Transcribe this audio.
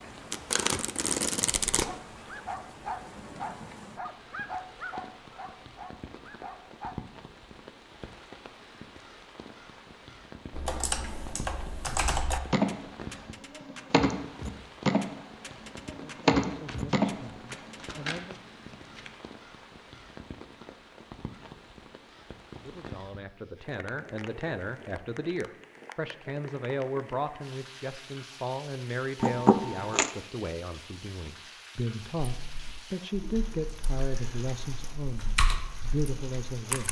The tanner, and the tanner after the deer. Fresh cans of ale were brought, and with jest and song and merry tales the hours slipped away on fleeting wings. Bim thought that she did get tired of lessons only, beautiful as they were.